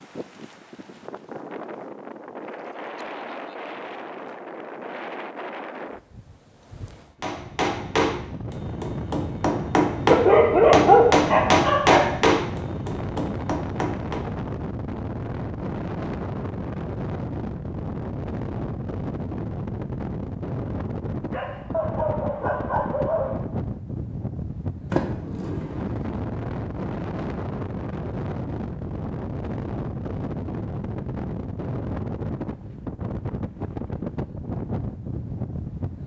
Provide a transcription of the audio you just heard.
(no speech)